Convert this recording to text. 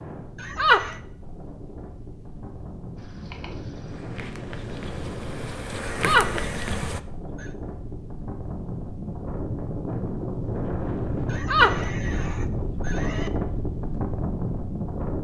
(no speech)